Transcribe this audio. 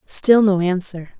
Still no answer.